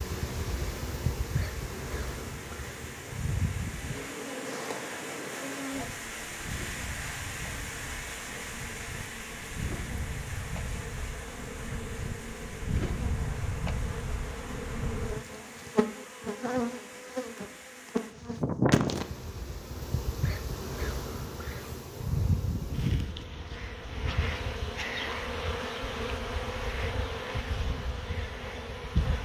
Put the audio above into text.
(no speech)